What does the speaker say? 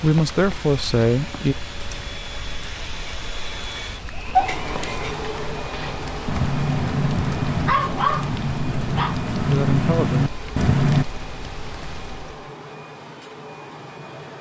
We must therefore say that intelligence